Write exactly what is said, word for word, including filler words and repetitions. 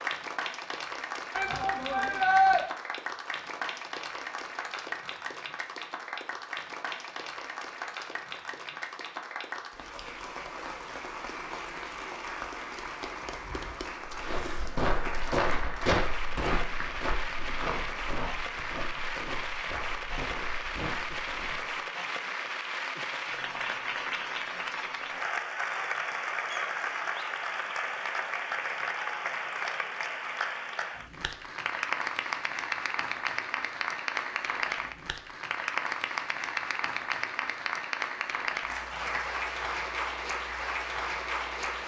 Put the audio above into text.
(no speech)